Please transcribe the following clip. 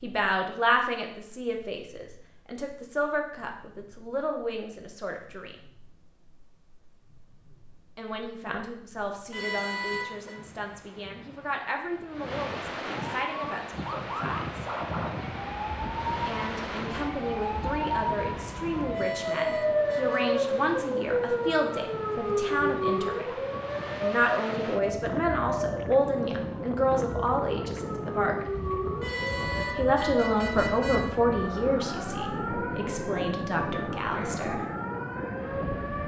He bowed, laughing at the sea of faces, and took the silver cup with its little wings in a sort of dream. And when he found himself seated on the bleachers and the stunts began, he forgot everything in the world except the exciting events before his eyes. And, in company with 3 other extremely rich men, he arranged once a year a field day for the town of Intervale. And not only boys, but men also, old and young, and girls of all ages into the bargain. "He left it alone for over 40 years, you see," explained Dr. McAllister.